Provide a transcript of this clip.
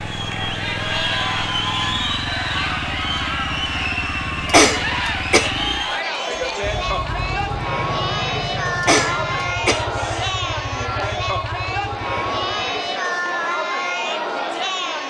(no speech)